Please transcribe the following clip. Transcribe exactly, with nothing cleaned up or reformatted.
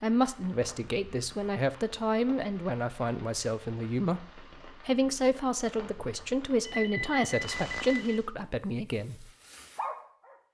I must investigate this when I have the time and when I find myself in the humour. Having so far settled the question to his own entire satisfaction, he looked up at me again.